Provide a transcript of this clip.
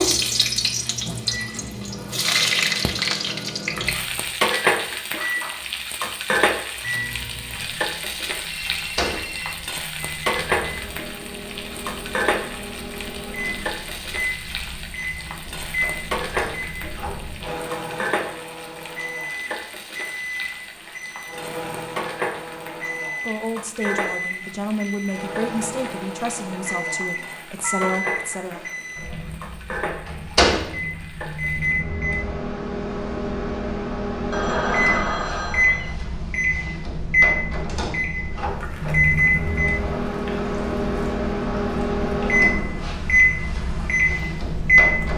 Old stage organ, the gentleman would make a great mistake if he trusted himself to it, etc., etc.